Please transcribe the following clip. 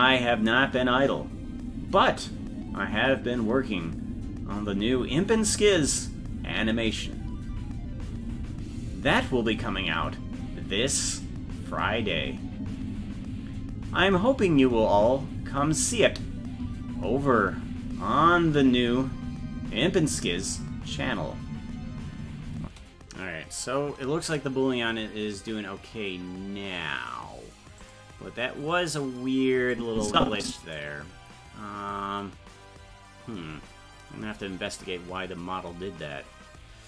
I have not been idle, but I have been working on the new Imp and Skizz animation. That will be coming out this Friday. I'm hoping you will all come see it over on the new Imp and Skizz channel. Alright, so it looks like the Bullion is doing okay now. But that was a weird little glitch there. I'm gonna have to investigate why the model did that.